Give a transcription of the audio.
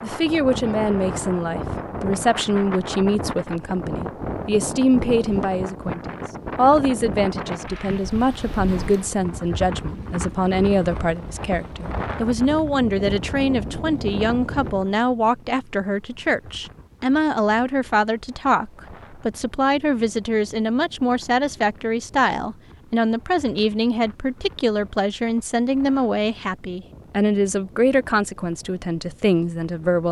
The figure which a man makes in life, the reception which he meets with in company, the esteem paid him by his acquaintance, all these advantages depend as much upon his good sense and judgment as upon any other part of his character. It was no wonder that a train of 20 young couple now walked after her to church. Emma allowed her father to talk, but supplied her visitors in a much more satisfactory style, and on the present evening had particular pleasure in sending them away happy. And it is of greater consequence to attend to things than to verbal